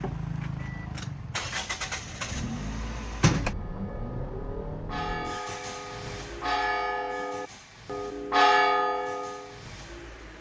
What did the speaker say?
(no speech)